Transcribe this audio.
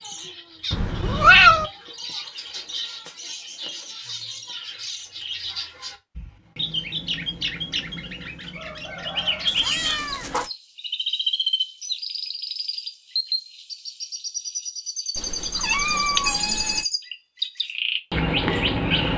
(no speech)